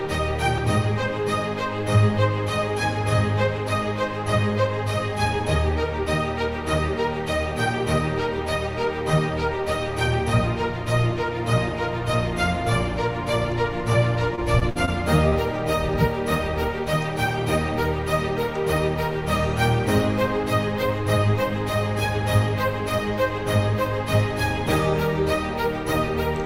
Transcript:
(no speech)